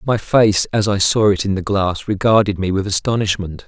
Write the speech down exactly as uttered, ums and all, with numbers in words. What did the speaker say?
My face, as I saw it in the glass, regarded me with astonishment.